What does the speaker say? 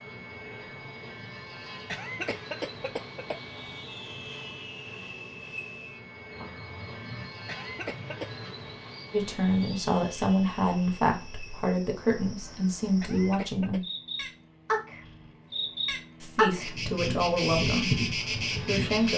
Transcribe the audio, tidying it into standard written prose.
They turned and saw that someone had, in fact, parted the curtains and seemed to be watching them. Feast to which all were welcome. Lushenko